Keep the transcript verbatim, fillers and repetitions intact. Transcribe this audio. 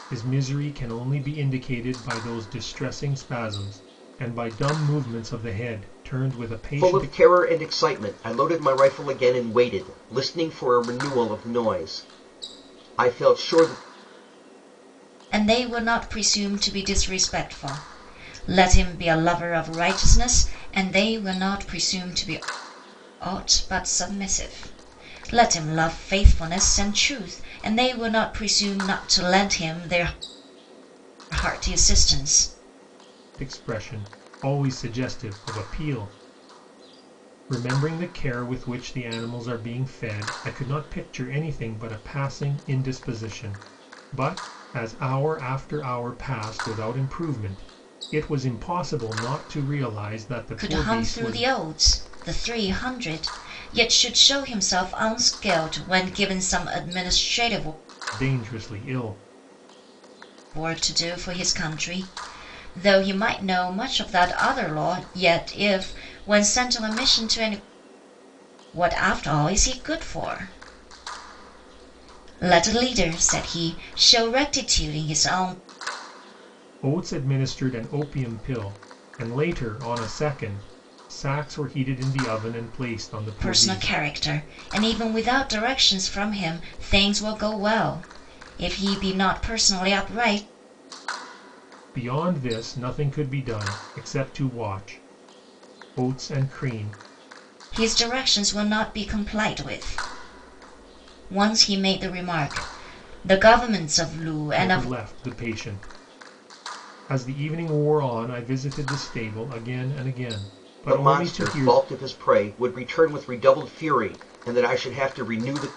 His misery can only be indicated by those distressing spasms, and by dumb movements of the head, turned with a patient... Full of terror and excitement, I loaded my rifle again and waited, listening for a renewal of noise. I felt sure that... And they will not presume to be disrespectful. Let him be a lover of righteousness, and they will not presume to be aught but submissive. Let him love faithfulness and truth, and they will not presume not to lend him their hearty assistance. Expression, always suggestive of appeal. Remembering the care with which the animals are being fed, I could not picture anything but a passing indisposition. But, as hour after hour passed without improvement, it was impossible not to realize that the could poor hunt beast through was... the oats, the three hundred, yet should show himself unskilled when given some administrative dangerously ill work to do for his country. Though he might know much of that other law, yet if, when sent on a mission to any... What after all is he good for? Let a leader, said he, show rectitude in his own... Oates administered an opium pill, and later, on a second, sacks were heated in the oven and placed on the personal character, and even without directions from him, things will go well, if he be not personally upright. Beyond this, nothing could be done, except to watch. Oats and cream. His directions will not be complied with. Once he made the remark, the governments of Lu and of... left the patient. As the evening wore on, I visited the stable again and again. But the monster, balked of his prey, would return with redoubled fury, and that I should have to renew the